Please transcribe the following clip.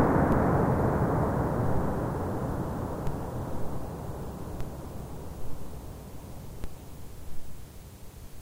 (no speech)